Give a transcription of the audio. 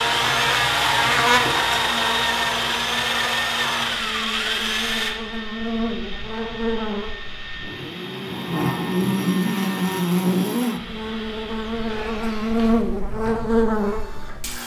(no speech)